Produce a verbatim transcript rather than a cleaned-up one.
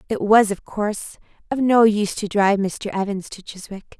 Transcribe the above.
It was, of course, of no use to drive Mister Evans to Chiswick.